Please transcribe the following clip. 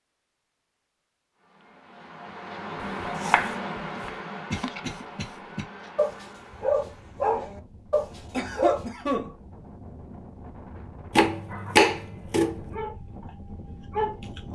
(no speech)